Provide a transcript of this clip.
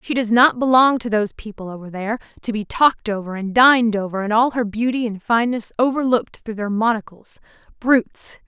She does not belong to those people over there, to be talked over and dined over and all her beauty and fineness overlooked through their monocles. Brutes!